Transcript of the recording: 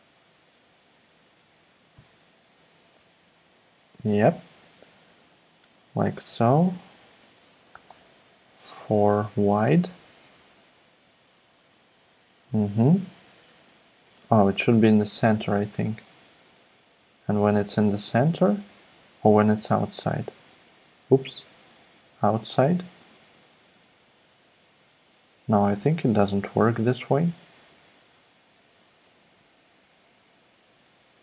Yep, like so, 4 wide. Oh, it should be in the center, I think. And when it's in the center, or when it's outside? Oops, outside. No, I think it doesn't work this way.